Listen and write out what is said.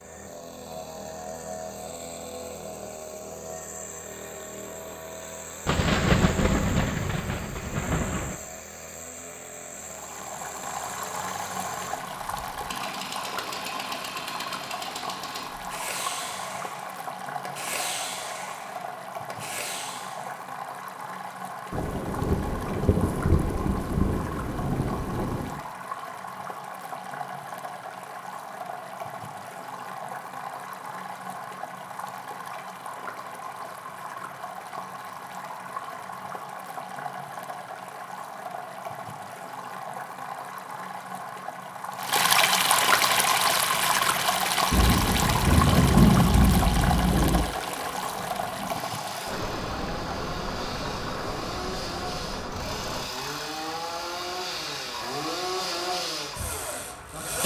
(no speech)